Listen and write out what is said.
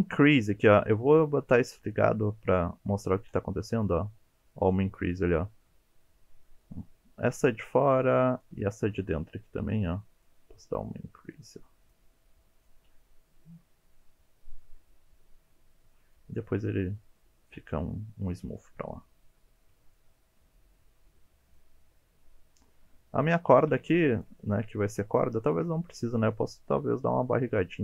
Increase aqui, ó. Eu vou botar isso ligado pra mostrar o que tá acontecendo, ó. Ó o increase ali, ó. Essa é de fora e essa é de dentro aqui também, ó. Posso dar um increase, ó. Depois ele fica um smooth pra lá. A minha corda aqui, né, que vai ser corda, talvez não precisa, né? Eu posso talvez dar uma barrigadinha.